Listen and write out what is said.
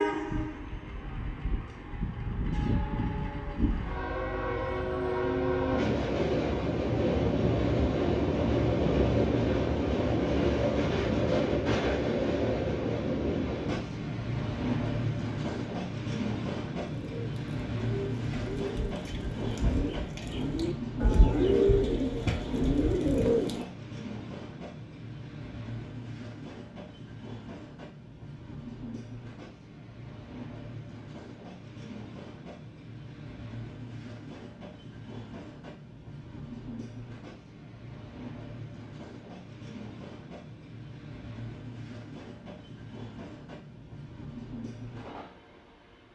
(no speech)